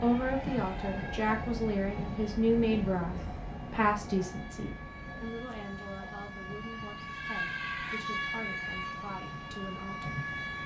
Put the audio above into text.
Over at the altar, Jack was leering at his new made bride, past decency, and little Angela held the wooden horse's head, which was parted from her body, to an altar.